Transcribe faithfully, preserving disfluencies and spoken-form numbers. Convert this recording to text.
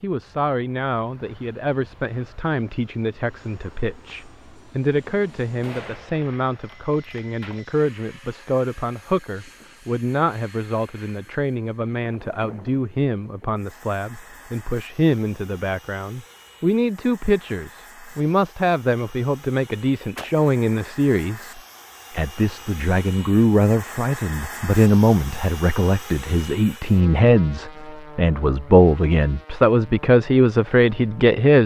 He was sorry now that he had ever spent his time teaching the Texan to pitch, and it occurred to him that the same amount of coaching and encouragement bestowed upon Hooker would not have resulted in the training of a man to outdo him upon the slab and push him into the background. We need two pitchers. We must have them if we hope to make a decent showing in the series. At this the dragon grew rather frightened, but in a moment had recollected his eighteen heads, and was bold again. That was because he was afraid he'd get his.